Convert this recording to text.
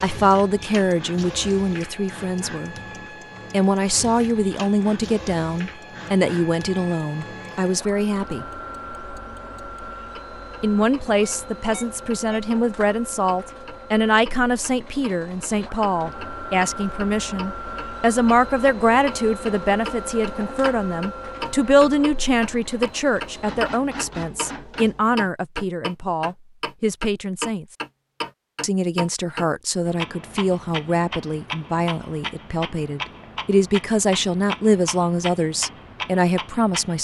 I followed the carriage in which you and your 3 friends were, and when I saw you were the only one to get down, and that you went in alone, I was very happy. In one place, the peasants presented him with bread and salt, and an icon of St. Peter and St. Paul, asking permission, as a mark of their gratitude for the benefits he had conferred on them, to build a new chantry to the church at their own expense, in honor of Peter and Paul, his patron saints. Pressing it against her heart so that I could feel how rapidly and violently it palpitated. It is because I shall not live as long as others, and I have promised myself